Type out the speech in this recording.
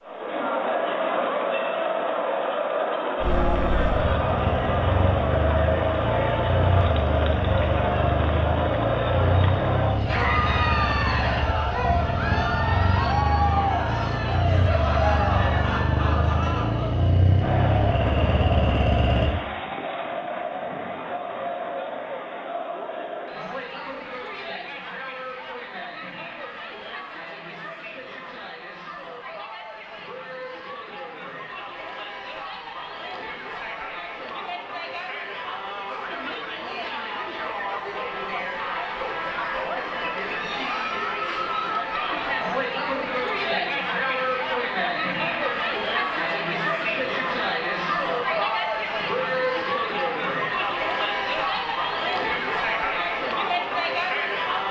(no speech)